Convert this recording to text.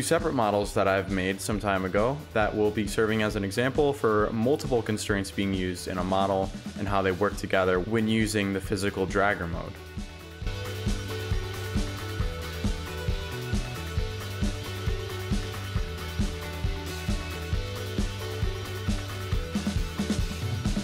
separate models that I've made some time ago that will be serving as an example for multiple constraints being used in a model and how they work together when using the physical dragger mode.